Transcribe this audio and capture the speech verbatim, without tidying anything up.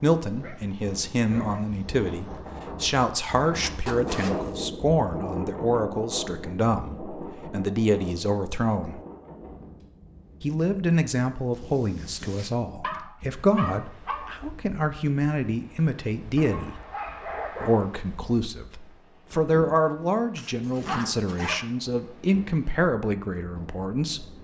Milton, in his Hymn on the Nativity, shouts harsh puritanical scorn on the oracles stricken dumb, and the deities overthrown. He lived an example of holiness to us all. If God, how can our humanity imitate deity? Or conclusive. For there are large general considerations of incomparably greater importance